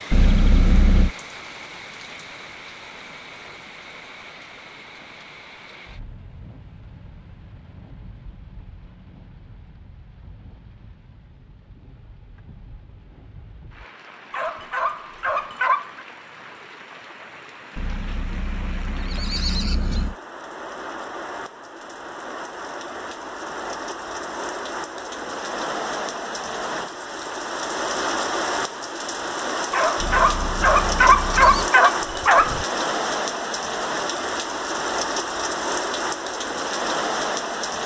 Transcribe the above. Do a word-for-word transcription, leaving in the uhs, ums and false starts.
(no speech)